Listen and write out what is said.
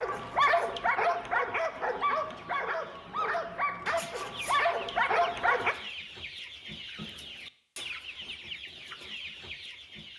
(no speech)